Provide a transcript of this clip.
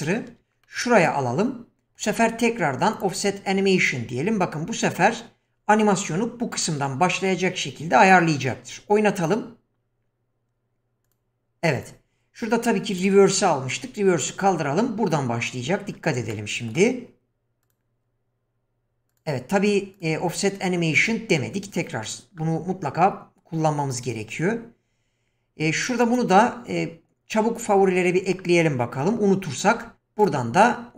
şuraya alalım. Bu sefer tekrardan offset animation diyelim. Bakın bu sefer animasyonu bu kısımdan başlayacak şekilde ayarlayacaktır. Oynatalım. Evet. Şurada tabii ki reverse'ı almıştık. Reverse'ü kaldıralım. Buradan başlayacak. Dikkat edelim şimdi. Evet. Tabii offset animation demedik. Tekrar bunu mutlaka kullanmamız gerekiyor. Şurada bunu da çabuk favorilere bir ekleyelim bakalım. Unutursak buradan da